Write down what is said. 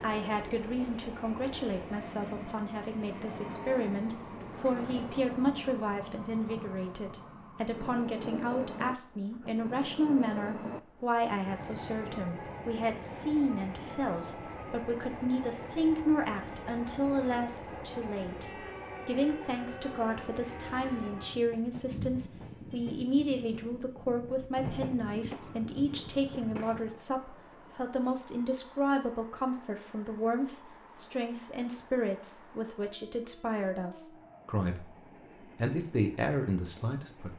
I had good reason to congratulate myself upon having made this experiment, for he appeared much revived and invigorated, and upon getting out asked me, in a rational manner, why I had so served him. We had seen and felt, but we could neither think nor act until, alas, too late. Giving thanks to God for this timely and cheering assistance, we immediately drew the cork with my penknife, and each taking a moderate sup, felt the most indescribable comfort from the warmth, strength, and spirits with which it inspired us. Scribe. And if they err in the slightest